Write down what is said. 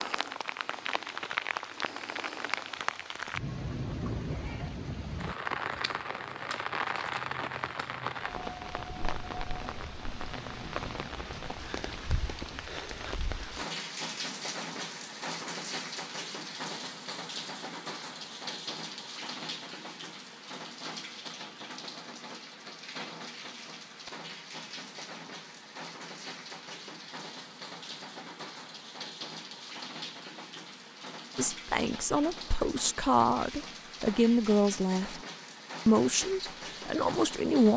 Thanks on a postcard. Again the girls laughed. Emotions and almost anyone.